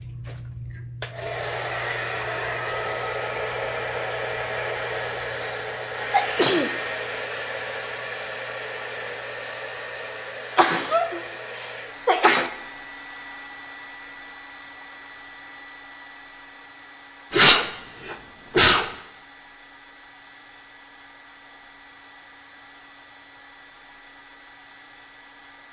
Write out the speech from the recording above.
(no speech)